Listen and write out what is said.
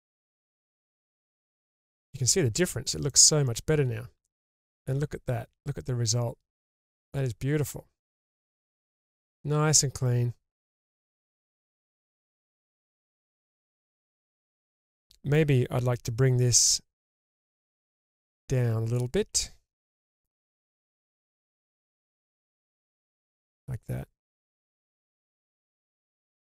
You can see the difference. It looks so much better now. And look at that. Look at the result. That is beautiful. Nice and clean. Maybe I'd like to bring this down a little bit. Like that.